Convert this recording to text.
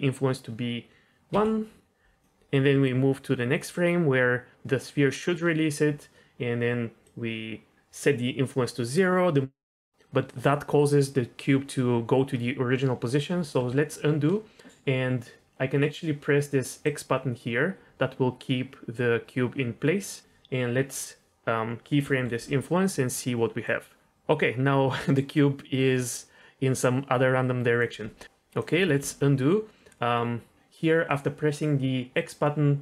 influence to be 1. And then we move to the next frame where the sphere should release it. And then we set the influence to 0. But that causes the cube to go to the original position. So let's undo. And I can actually press this X button here that will keep the cube in place. And let's keyframe this influence and see what we have. Okay, now the cube is in some other random direction. Okay, let's undo. Here, after pressing the X button,